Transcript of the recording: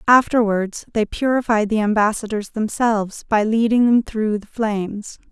Afterwards, they purified the ambassadors themselves by leading them through the flames.